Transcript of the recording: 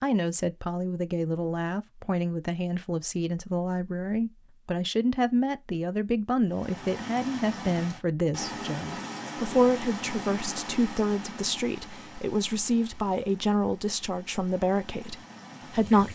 "I know," said Polly, with a gay little laugh, pointing with a handful of seed into the library, "but I shouldn't have met the other big bundle if it hadn't have been for this, Joe." Before it had traversed 2/3 of the street, it was received by a general discharge from the barricade. Had not